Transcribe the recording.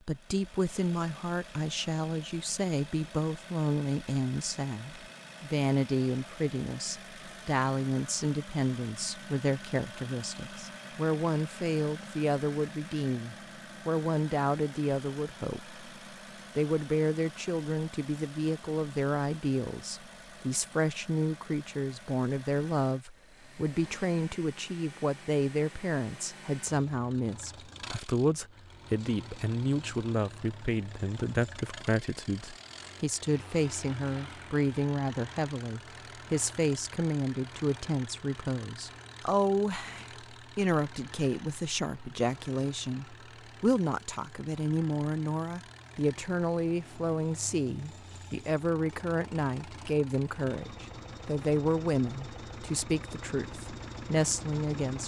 But deep within my heart I shall, as you say, be both lonely and sad. Vanity and prettiness, dalliance and dependence were their characteristics. Where one failed, the other would redeem. Where one doubted, the other would hope. They would bear their children to be the vehicle of their ideals. These fresh new creatures, born of their love, would be trained to achieve what they, their parents, had somehow missed. Afterwards, a deep and mutual love repaid them the debt of gratitude. He stood facing her, breathing rather heavily, his face commanded to a tense repose. "Oh," interrupted Kate with a sharp ejaculation. "We'll not talk of it any more, Nora." The eternally flowing sea, the ever-recurrent night gave them courage, though they were women, to speak the truth, nestling against